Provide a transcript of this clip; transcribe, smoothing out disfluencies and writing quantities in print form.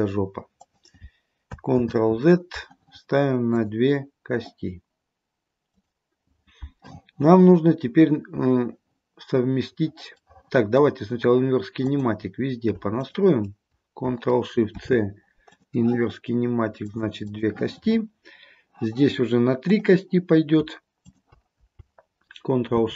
жопа. Ctrl-Z, ставим на 2 кости. Нам нужно теперь совместить. Так, давайте сначала инверс кинематик везде понастроим. Ctrl-Shift-C, инверс кинематик, значит 2 кости. Здесь уже на 3 кости пойдет. Ctrl